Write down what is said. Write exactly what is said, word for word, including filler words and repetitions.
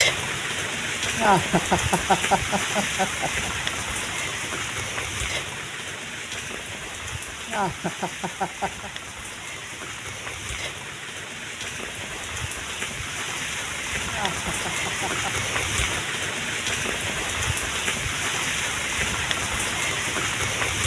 (no speech)